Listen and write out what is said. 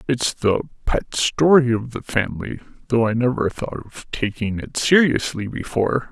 It's the pet story of the family, though I never thought of taking it seriously before.